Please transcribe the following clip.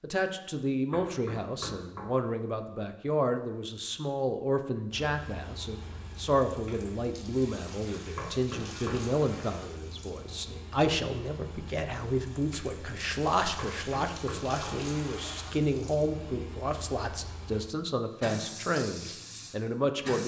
Attached to the Moultrie house and wandering about the backyard there was a small orphan jackass, a sorrowful little light blue mammal with a tinge of bitter melancholy in his voice. I shall never forget how his boots went kerslosh, kerslosh, kerslosh when we were skinning home fruit for our slots. Distance on a fast train, and in a much more